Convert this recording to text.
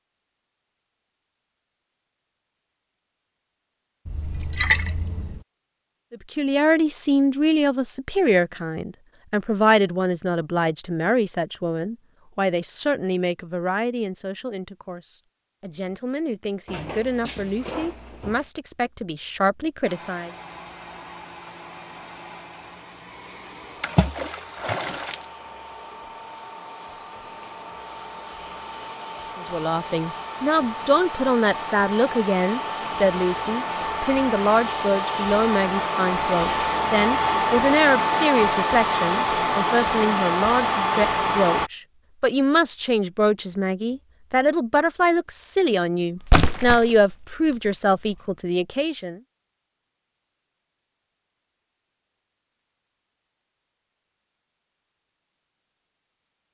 The peculiarity seemed really of a superior kind, and provided one is not obliged to marry such women, why they certainly make a variety in social intercourse. A gentleman who thinks he's good enough for Lucy must expect to be sharply criticized. We're laughing. "Now don't put on that sad look again," said Lucy, pinning the large brooch below Maggie's fine throat. Then, with an air of serious reflection, unfastening her large jet brooch, "But you must change brooches, Maggie. That little butterfly looks silly on you, now you have proved yourself equal to the occasion."